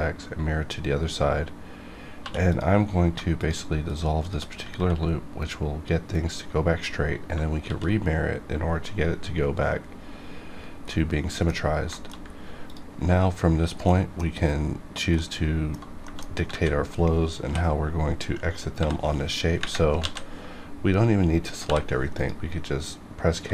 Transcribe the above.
and mirror to the other side. And I'm going to basically dissolve this particular loop, which will get things to go back straight, and then we can remirror it in order to get it to go back to being symmetrized. Now from this point we can choose to dictate our flows and how we're going to exit them on this shape. So we don't even need to select everything. We could just press K